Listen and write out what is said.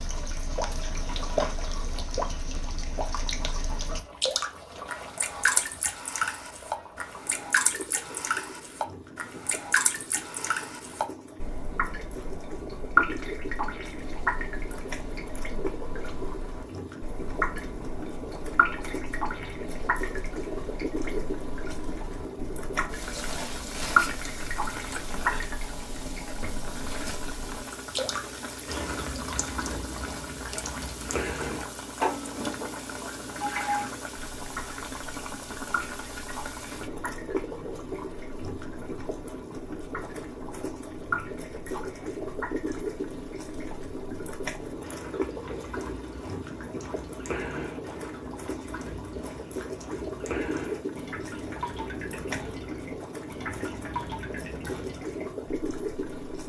(no speech)